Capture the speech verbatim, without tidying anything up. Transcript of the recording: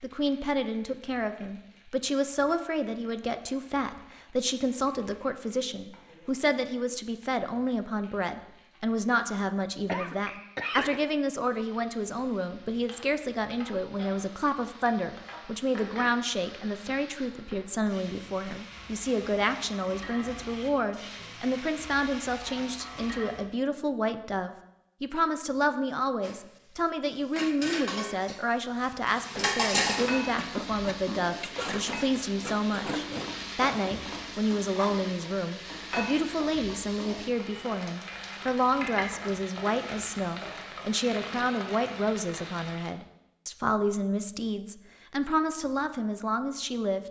The queen petted and took care of him, but she was so afraid that he would get too fat that she consulted the court physician, who said that he was to be fed only upon bread, and was not to have much even of that. After giving this order he went to his own room, but he had scarcely got into it when there was a clap of thunder, which made the ground shake, and the Fairy Truth appeared suddenly before him. You see, a good action always brings its reward, and the prince found himself changed into a beautiful white dove. "You promised to love me always. Tell me that you really mean what you said, or I shall have to ask the fairy to give me back the form of the dove which pleased you so much." That night, when he was alone in his room, a beautiful lady suddenly appeared before him. Her long dress was as white as snow, and she had a crown of white roses upon her head. Follies and misdeeds, and promised to love him as long as she lived.